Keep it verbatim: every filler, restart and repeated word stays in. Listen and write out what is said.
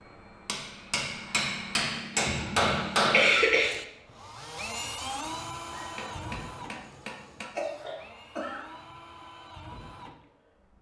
(no speech)